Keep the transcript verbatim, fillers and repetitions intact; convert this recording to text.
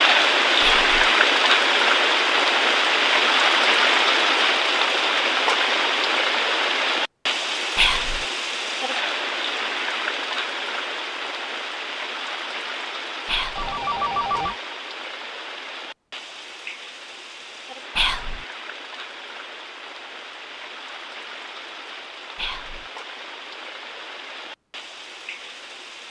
(no speech)